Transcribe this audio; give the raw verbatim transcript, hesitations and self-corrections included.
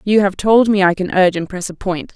You have told me I can urge and press a point.